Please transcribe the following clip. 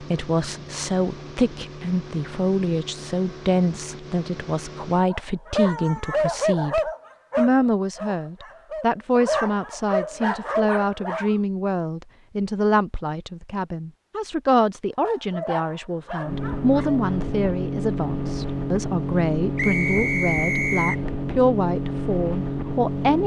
It was so thick and the foliage so dense that it was quite fatiguing to proceed. A murmur was heard. That voice from outside seemed to flow out of a dreaming world into the lamplight of the cabin. As regards the origin of the Irish wolfhound, more than one theory is advanced. Others are grey, brindle, red, black, pure white, fawn, or any